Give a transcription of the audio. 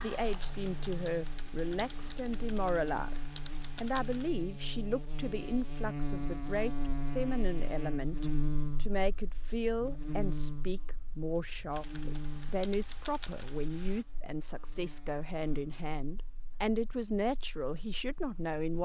The age seemed to her relaxed and demoralized, and I believe she looked to the influx of the great feminine element to make it feel and speak more sharply than is proper when youth and success go hand in hand, and it was natural he should not know in